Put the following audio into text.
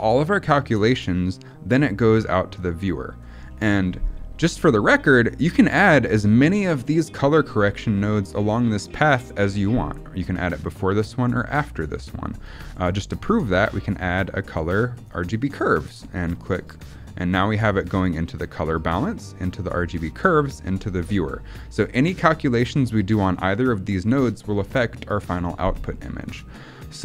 all of our calculations, then it goes out to the viewer. And just for the record, you can add as many of these color correction nodes along this path as you want. You can add it before this one or after this one. Just to prove that, we can add a color RGB curves and click, and now we have it going into the color balance, into the RGB curves, into the viewer. So any calculations we do on either of these nodes will affect our final output image.